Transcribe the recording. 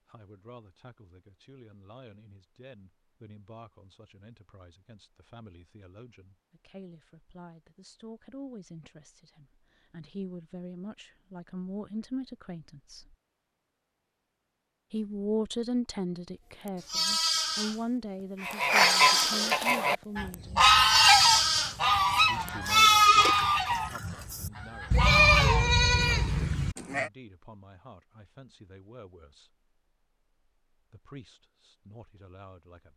I would rather tackle the Gaetulian lion in his den than embark on such an enterprise against the family theologian. The Caliph replied that the stork had always interested him, and he would very much like a more intimate acquaintance. He watered and tended it carefully, and one day the little girl became a beautiful maiden. Indeed, upon my heart, I fancy they were worse. The priest snorted aloud like a